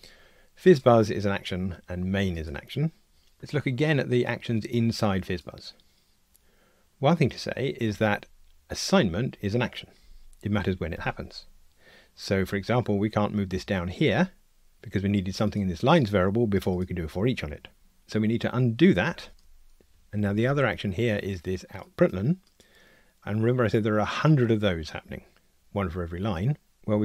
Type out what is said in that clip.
FizzBuzz is an action and main is an action. Let's look again at the actions inside FizzBuzz. One thing to say is that assignment is an action. It matters when it happens. So for example, we can't move this down here because we needed something in this lines variable before we could do a for each on it. So we need to undo that. And now the other action here is this out println. And remember I said there are 100 of those happening, one for every line.